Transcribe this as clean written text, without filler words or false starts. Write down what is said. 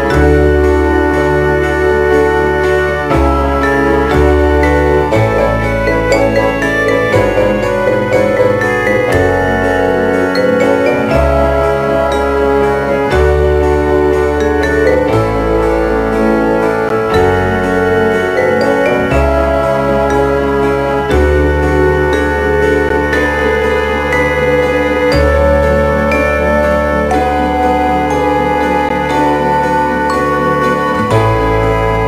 (no speech)